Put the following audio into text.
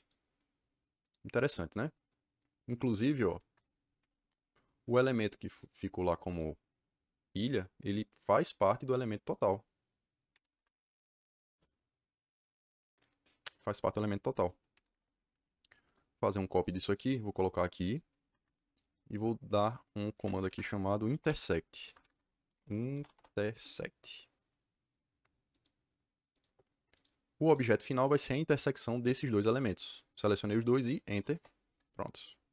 Interessante, né? Inclusive, ó, o elemento que ficou lá como ilha, ele faz parte do elemento total. Faz parte do elemento total. Vou fazer um copy disso aqui, vou colocar aqui. E vou dar um comando aqui chamado intersect. Intersect. O objeto final vai ser a intersecção desses dois elementos. Selecionei os dois e Enter. Pronto.